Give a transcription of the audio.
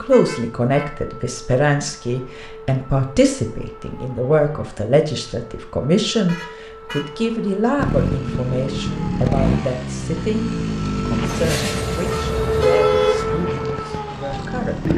closely connected with Speransky and participating in the work of the Legislative Commission could give reliable information about that city, concerning which various movements were currently